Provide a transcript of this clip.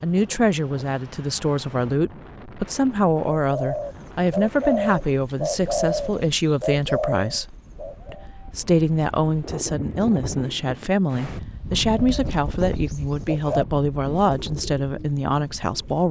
A new treasure was added to the stores of our loot, but somehow or other, I have never been happy over the successful issue of the Enterprise, stating that owing to sudden illness in the Shad family, the Shad musicale for that evening would be held at Bolivar Lodge instead of in the Onyx House ballroom.